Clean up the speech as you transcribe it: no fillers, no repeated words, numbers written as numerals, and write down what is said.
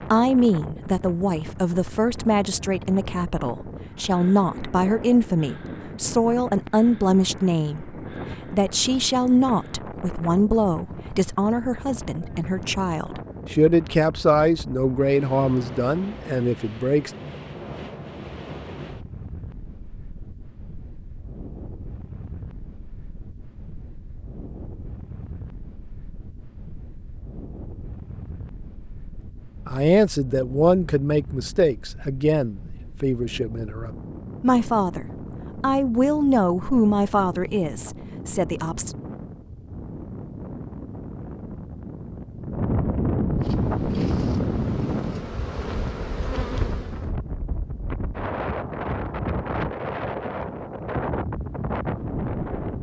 I mean that the wife of the first magistrate in the capital shall not by her infamy soil an unblemished name, that she shall not with one blow dishonor her husband and her child. Should it capsize, no great harm is done, and if it breaks, I answered that one could make mistakes. Again, Feversham interrupted. My father, I will know who my father is, said the obstinate.